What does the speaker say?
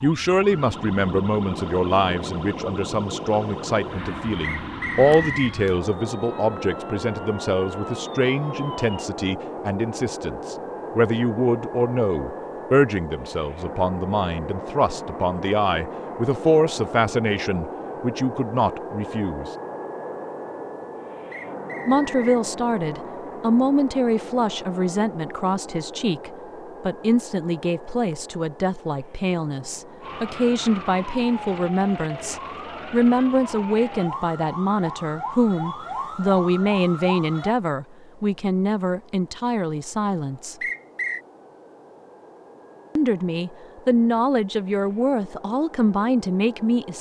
You surely must remember moments of your lives in which, under some strong excitement of feeling, all the details of visible objects presented themselves with a strange intensity and insistence, whether you would or no, urging themselves upon the mind and thrust upon the eye with a force of fascination which you could not refuse. Montraville started. A momentary flush of resentment crossed his cheek, but instantly gave place to a death-like paleness, occasioned by painful remembrance awakened by that monitor whom, though we may in vain endeavor, we can never entirely silence. Me, the knowledge of your worth all combined to make me